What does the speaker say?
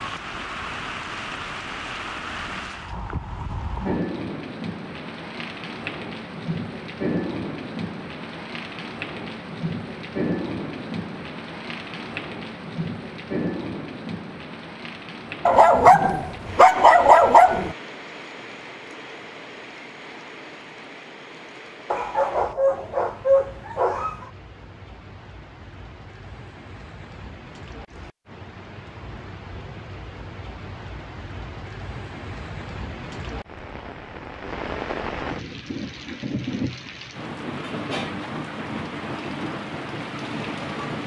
(no speech)